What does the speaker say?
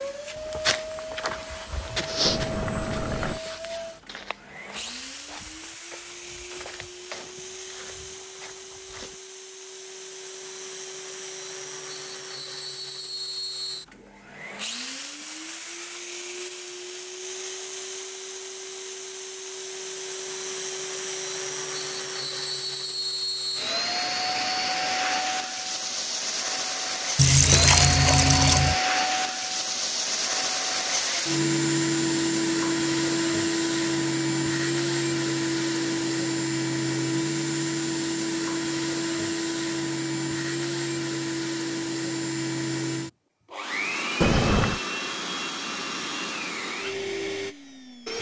(no speech)